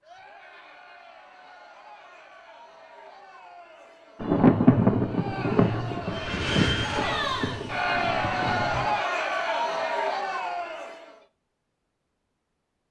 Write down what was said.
(no speech)